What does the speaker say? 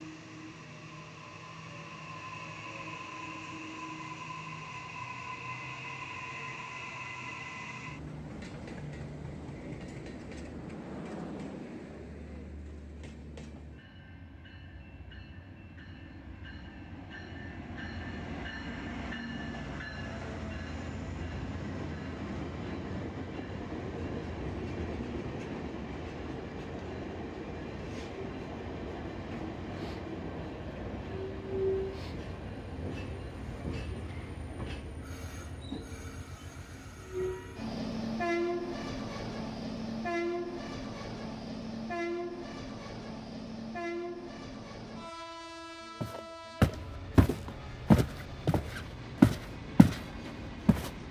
(no speech)